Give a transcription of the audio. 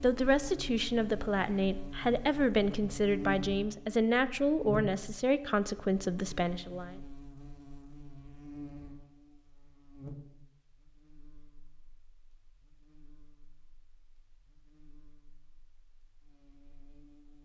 though the restitution of the Palatinate had ever been considered by James as a natural or necessary consequence of the Spanish alliance.